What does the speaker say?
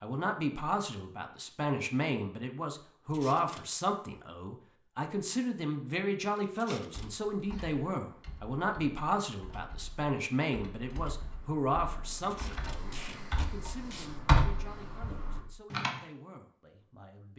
I will not be positive about the Spanish Main, but it was hurrah for something, O! I considered them very jolly fellows, and so indeed they were. I will not be positive about the Spanish Main, but it was hurrah for something, O! I considered them very jolly fellows, and so indeed they were. My